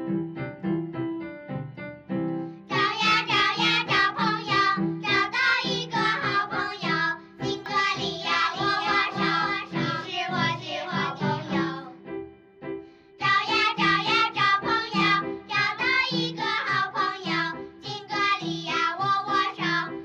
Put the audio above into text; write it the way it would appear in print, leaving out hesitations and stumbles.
(no speech)